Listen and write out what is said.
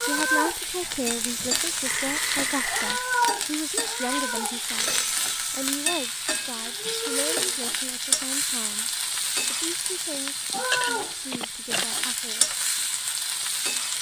He had now to take care of his little sister, Agatha, who was much younger than himself, and he was, besides, to learn his lesson at the same time. But these two things were not used together at all.